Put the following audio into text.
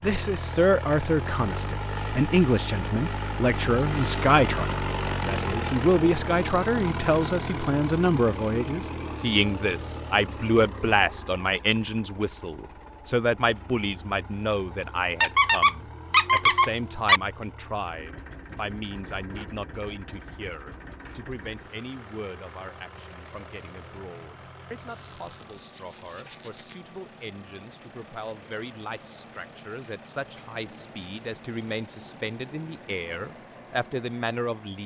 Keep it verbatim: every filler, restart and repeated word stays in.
This is Sir Arthur Coniston, an English gentleman, lecturer, and sky trotter. That is, he will be a sky trotter. He tells us he plans a number of voyages. Seeing this, I blew a blast on my engine's whistle, so that my bullies might know that I had come. At the same time, I contrived, by means I need not go into here, to prevent any word of our action from getting abroad. It's not possible, Strokar, for suitable engines to propel very light structures at such high speed as to remain suspended in the air, after the manner of Lee.